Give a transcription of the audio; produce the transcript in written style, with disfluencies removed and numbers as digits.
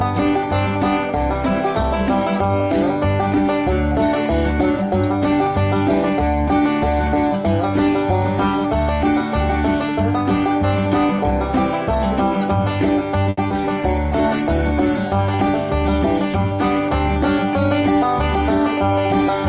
(no speech)